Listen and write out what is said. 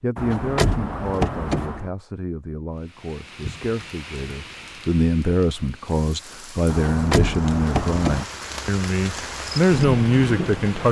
Yet the embarrassment caused by the rapacity of the Allied course was scarcely greater than the embarrassment caused by their ambition and their pride. Hear me. There's no music that can touch